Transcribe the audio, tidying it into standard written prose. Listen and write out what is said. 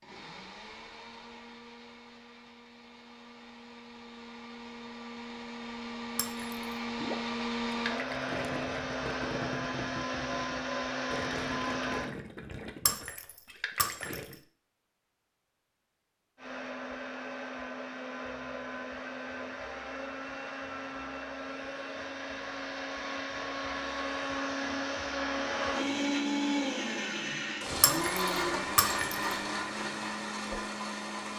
(no speech)